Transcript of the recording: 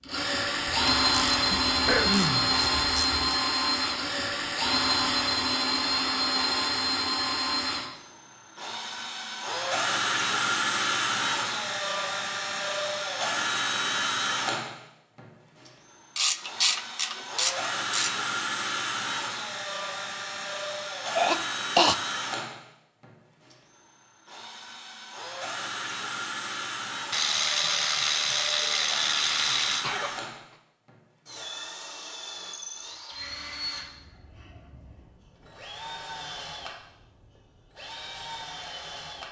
(no speech)